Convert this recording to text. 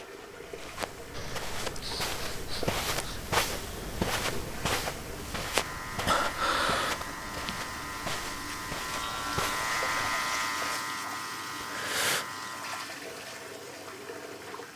(no speech)